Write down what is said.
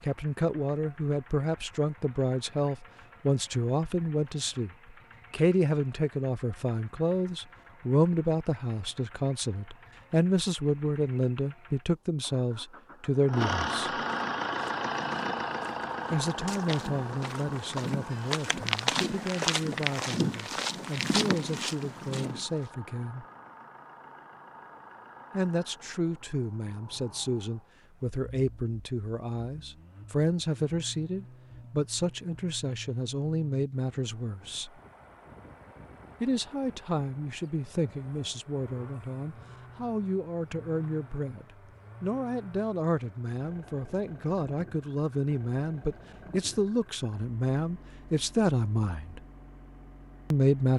Captain Cutwater, who had perhaps drunk the bride's health once too often, went to sleep. Katie, having taken off her fine clothes, roamed about the house disconsolate, and Mrs. Woodward and Linda betook themselves to their needles. As the time went on and Letty saw nothing more of Tom, she began to revive a little, and feel as if she were growing safe again. "And that's true, too, ma'am," said Susan, with her apron to her eyes. "Friends have interceded, but such intercession has only made matters worse." "It is high time you should be thinking," Mrs. Wardour went on, "how you are to earn your bread. Nor I ain't downhearted, ma'am, for thank God I could love any man, but it's the looks on it, ma'am, it's that I mind." Made matters